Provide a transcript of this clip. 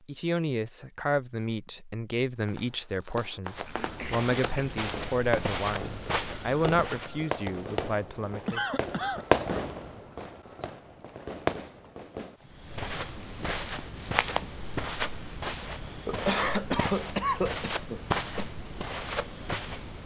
Eteoneus carved the meat and gave them each their portions, while Megapenthes poured out the wine. "I will not refuse you," replied Telemachus.